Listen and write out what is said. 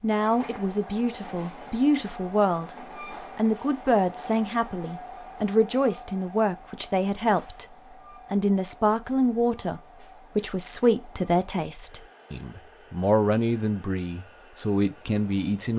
Now it was a beautiful, beautiful world, and the good birds sang happily, and rejoiced in the work which they had helped, and in the sparkling water, which was sweet to their taste. More runny than brie, so it can be eaten